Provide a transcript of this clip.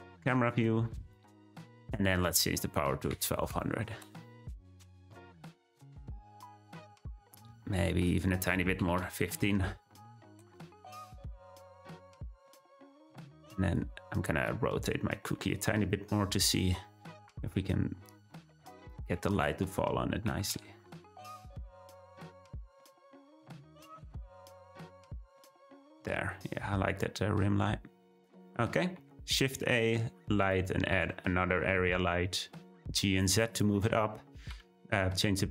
camera view. And then let's change the power to 1200. Maybe even a tiny bit more, 15. And then I'm gonna rotate my cookie a tiny bit more to see if we can get the light to fall on it nicely. There, yeah, I like that rim light. Okay, Shift A, light, and add another area light, G and Z to move it up. Change the